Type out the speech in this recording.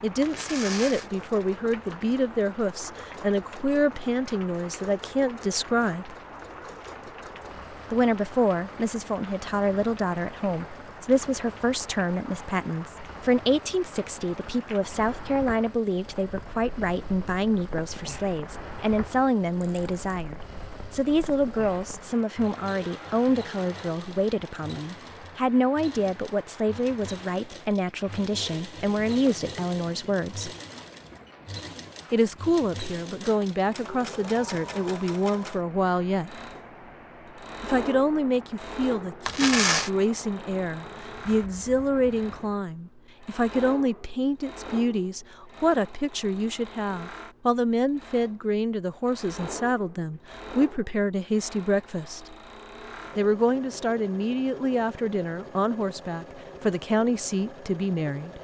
It didn't seem a minute before we heard the beat of their hoofs and a queer panting noise that I can't describe. The winter before, Mrs. Fulton had taught her little daughter at home, so this was her first term at Miss Patton's. For in 1860, the people of South Carolina believed they were quite right in buying Negroes for slaves, and in selling them when they desired. So these little girls, some of whom already owned a colored girl who waited upon them, had no idea but what slavery was a right and natural condition, and were amused at Eleanor's words. It is cool up here, but going back across the desert, it will be warm for a while yet. If I could only make you feel the keen, bracing air, the exhilarating climb, if I could only paint its beauties, what a picture you should have. While the men fed grain to the horses and saddled them, we prepared a hasty breakfast. They were going to start immediately after dinner, on horseback, for the county seat to be married.